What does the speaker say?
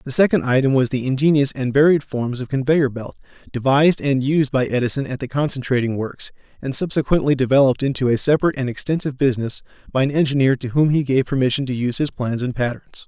The second item was the ingenious and varied forms of conveyor belt, devised and used by Edison at the concentrating works, and subsequently developed into a separate and extensive business by an engineer to whom he gave permission to use his plans and patterns.